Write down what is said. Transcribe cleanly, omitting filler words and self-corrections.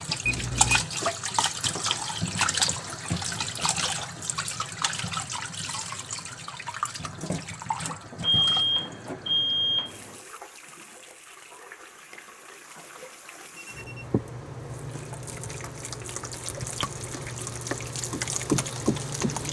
(no speech)